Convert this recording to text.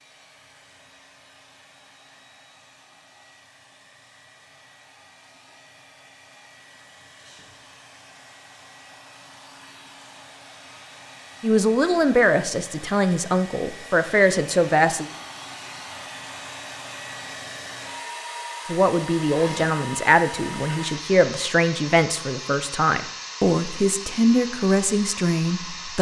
He was a little embarrassed as to telling his uncle, for affairs had so vastly what would be the old gentleman's attitude when he should hear of the strange events for the first time. Forth his tender, caressing strain,